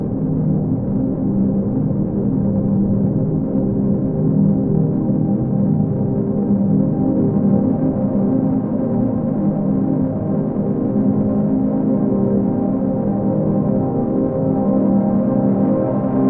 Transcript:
(no speech)